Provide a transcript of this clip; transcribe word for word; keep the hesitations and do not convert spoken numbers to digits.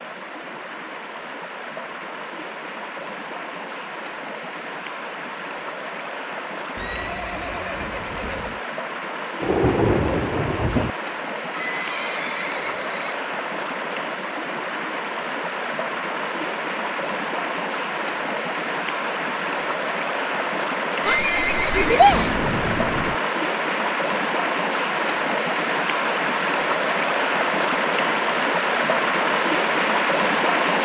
(no speech)